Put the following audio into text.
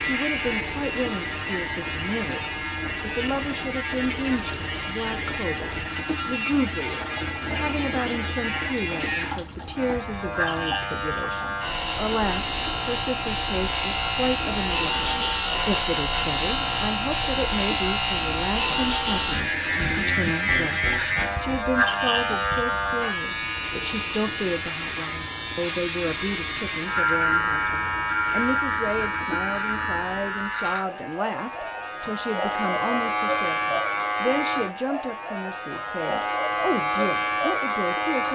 He would have been quite willing to see her sister married, if the lover should have been dingy, Jacoba, lugubrious, having about him some true essence of the tears of the valley of tribulation. Alas, her sister's taste was quite of another kind. If it is settled, I hope that it may be for your lasting happiness and eternal welfare. She had been scalded so cruelly that she still feared the hot water, though they were a brood of chickens of her own hatching. And Mrs. Ray had smiled and cried and sobbed and laughed till she had become almost hysterical. Then she had jumped up from her seat, saying, "Oh dear, what would Dorothea